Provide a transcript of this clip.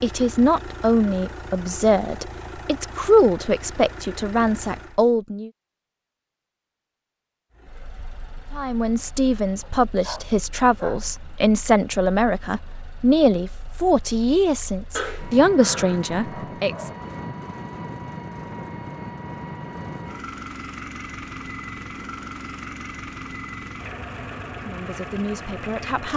It is not only absurd, it's cruel to expect you to ransack old news. Time when Stevens published his travels in Central America, nearly 40 years since. The younger stranger, members of the newspaper at haphazard